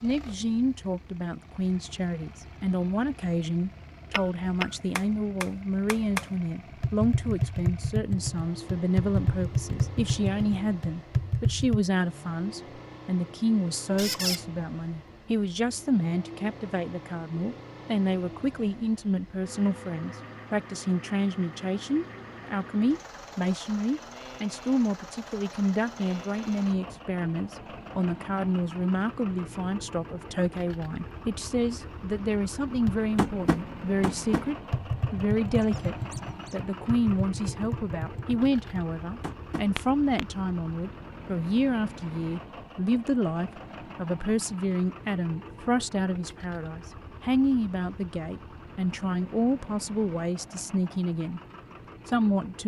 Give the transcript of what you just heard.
Nick Jean talked about the Queen's charities, and on one occasion told how much the amiable Marie Antoinette longed to expend certain sums for benevolent purposes if she only had them, but she was out of funds, and the king was so close about money. He was just the man to captivate the cardinal, and they were quickly intimate personal friends, practicing transmutation, alchemy, masonry, and still more particularly conducting a great many experiments on the cardinal's remarkably fine stock of Tokay wine. It says that there is something very important, very secret, very delicate, that the Queen wants his help about. He went, however, and from that time onward, for year after year, lived the life of a persevering Adam thrust out of his paradise, hanging about the gate and trying all possible ways to sneak in again, somewhat to